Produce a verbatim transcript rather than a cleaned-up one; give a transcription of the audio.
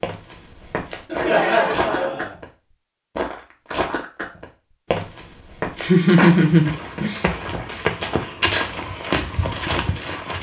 (no speech)